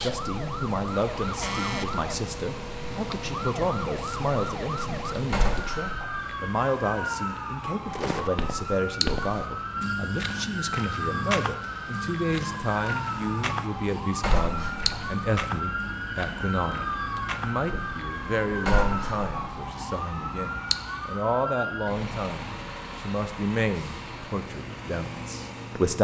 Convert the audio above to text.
Justine, whom I loved and esteemed as my sister, how could she put on those smiles of innocence only to betray? Her mild eyes seemed incapable of any severity or guile, and yet she has committed a murder. In 2 days' time you will be at Wiesbaden, and Ethne at Granada. It might be a very long time before she saw him again, and all that long time she must remain tortured with doubts.